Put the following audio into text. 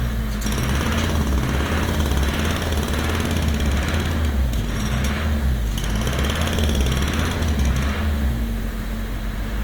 (no speech)